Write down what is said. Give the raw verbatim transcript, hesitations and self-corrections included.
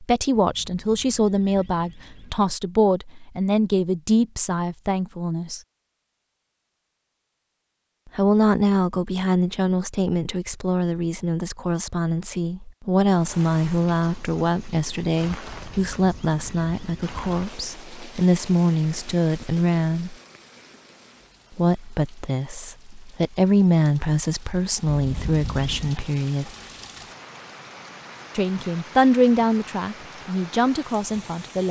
Betty watched until she saw the mailbag tossed aboard, and then gave a deep sigh of thankfulness. I will not now go behind the general statement to explore the reason of this correspondency. What else am I who laughed or wept yesterday, who slept last night like a corpse, and this morning stood and ran? What but this, that every man passes personally through aggression period. Train came thundering down the track, and he jumped across in front of the